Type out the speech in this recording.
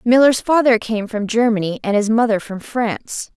Miller's father came from Germany and his mother from France.